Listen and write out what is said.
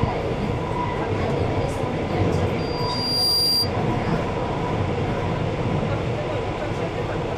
(no speech)